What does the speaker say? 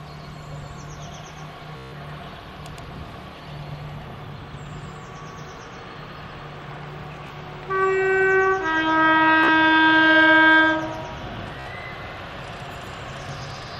(no speech)